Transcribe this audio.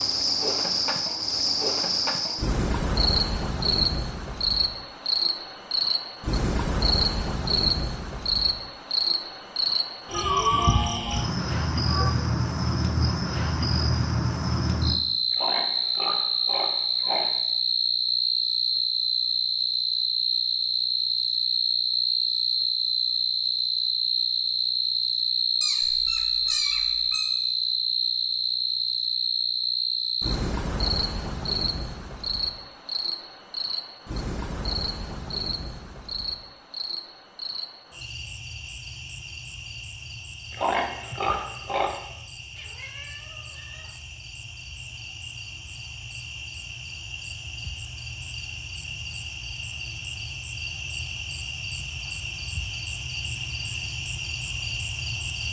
(no speech)